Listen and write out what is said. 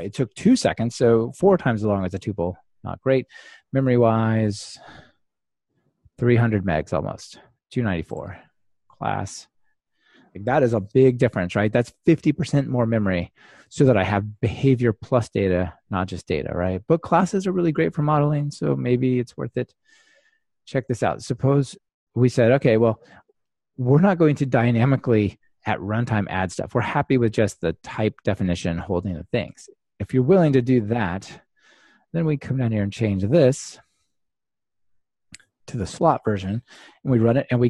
It took 2 seconds, so 4 times as long as a tuple. Not great. Memory-wise, 300 megs almost. 294. Class. Like that is a big difference, right? That's 50% more memory so that I have behavior plus data, not just data, right? But classes are really great for modeling, so maybe it's worth it. Check this out. Suppose we said, okay, well, we're not going to dynamically at runtime add stuff. We're happy with just the type definition holding the things. If you're willing to do that, then we come down here and change this to the slot version, and we run it, and we